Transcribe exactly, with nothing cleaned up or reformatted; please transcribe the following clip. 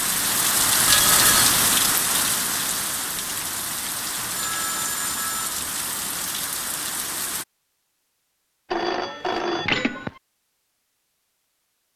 (no speech)